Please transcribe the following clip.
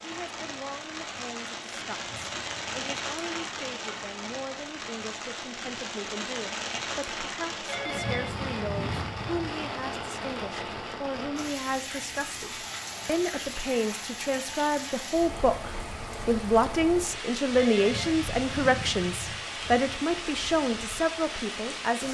He had been long in the hands of the Scots. It was already favored them more than the English were contented to endure, but perhaps he scarcely knows whom he has distinguished, or whom he has disgusted. Been at the pains to transcribe the whole book, with blottings, interlineations, and corrections, that it might be shown to several people as